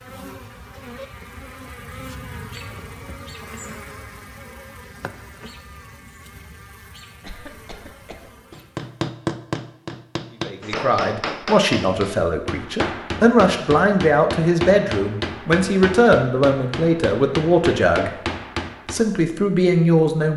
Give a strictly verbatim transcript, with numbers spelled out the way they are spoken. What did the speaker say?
He cried, was she not a fellow creature, and rushed blindly out to his bedroom, whence he returned a moment later with the water jug, simply through being yours no